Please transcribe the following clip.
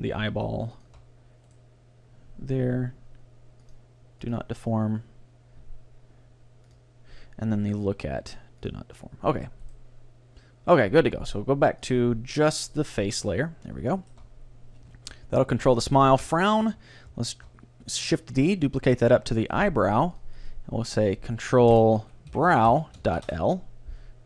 the eyeball there. Do not deform. And then the look at, do not deform. Okay. Okay, good to go. So we'll go back to just the face layer. There we go. That'll control the smile. Frown. Let's Shift D, duplicate that up to the eyebrow. And we'll say Control Brow.L.